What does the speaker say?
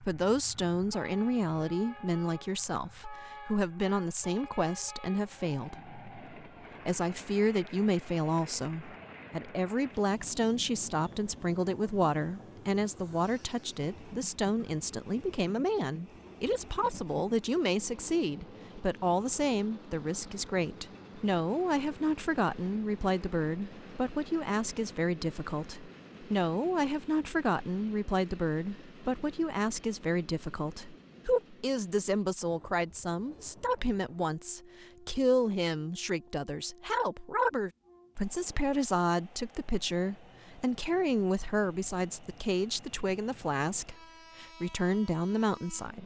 For those stones are in reality men like yourself, who have been on the same quest and have failed. As I fear that you may fail also. At every black stone she stopped and sprinkled it with water, and as the water touched it, the stone instantly became a man. It is possible that you may succeed, but all the same, the risk is great. No, I have not forgotten, replied the bird, but what you ask is very difficult. No, I have not forgotten, replied the bird, but what you ask is very difficult. Who is this imbecile? Cried some. Stop him at once. Kill him, shrieked others. Help, robber! Princess Parizade took the pitcher, and carrying with her besides the cage, the twig, and the flask, returned down the mountainside.